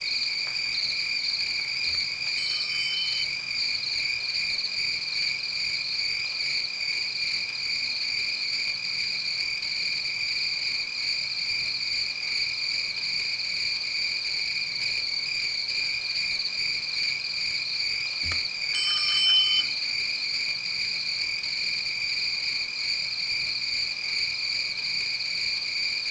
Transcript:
(no speech)